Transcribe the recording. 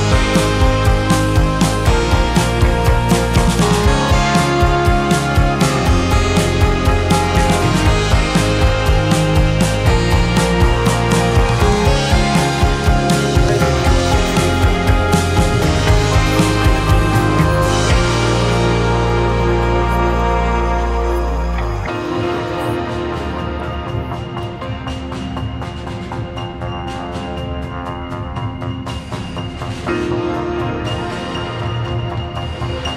(no speech)